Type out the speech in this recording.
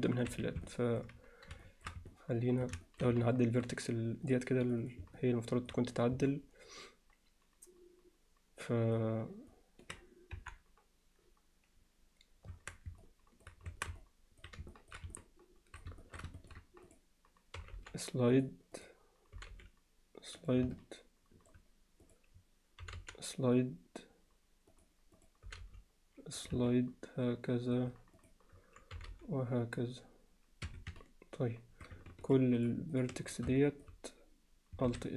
ده منها الفلات. فخلينا الاول نعدل الفيرتكس ديت كده، هي المفترض تكون تتعدل. سلايد هكذا وهكذا. طيب كل الفيرتكس ديت Alt